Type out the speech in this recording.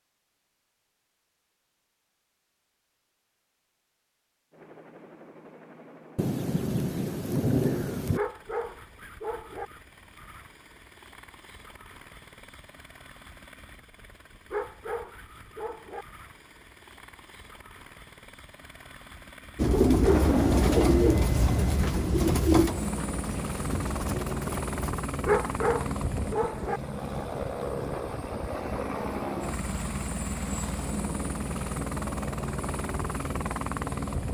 (no speech)